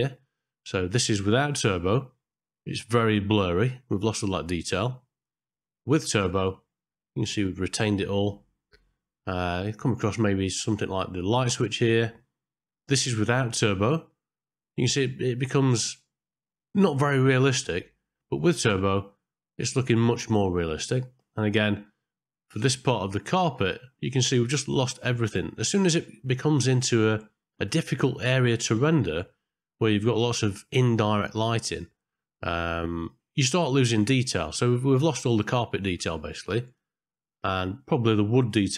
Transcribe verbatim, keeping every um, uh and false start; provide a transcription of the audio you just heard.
Yeah. So this is without turbo. It's very blurry. We've lost all that detail. With turbo, you can see we've retained it all. Uh, you come across maybe something like the light switch here. This is without turbo. You can see it, it becomes not very realistic, but with turbo, it's looking much more realistic. And again, for this part of the carpet, you can see we've just lost everything. As soon as it becomes into a, a difficult area to render, where you've got lots of indirect lighting, um, you start losing detail. So we've, we've lost all the carpet detail basically, and probably the wood detail